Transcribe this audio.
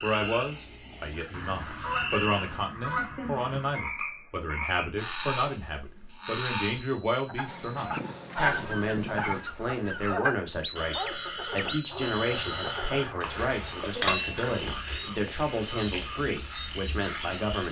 Where I was, I yet knew not, whether on the continent or on an island, whether inhabited or not inhabited, whether in danger of wild beasts or not. Practical Man tried to explain that there were no such rights, that each generation had to pay for its rights with responsibility, their troubles handled free, which meant by government